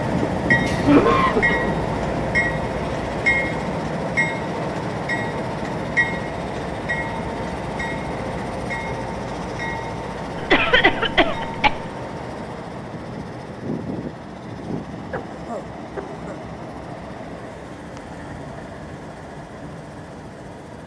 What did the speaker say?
(no speech)